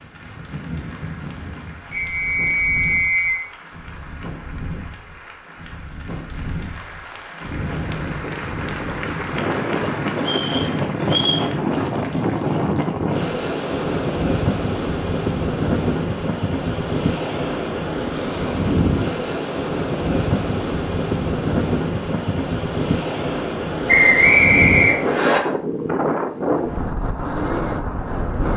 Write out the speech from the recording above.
(no speech)